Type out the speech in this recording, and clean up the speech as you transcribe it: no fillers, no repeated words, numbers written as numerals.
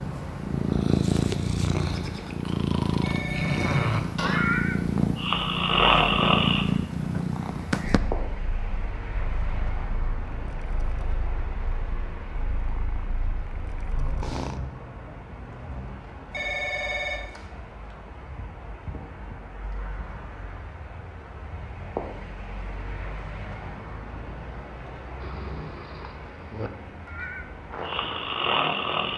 What?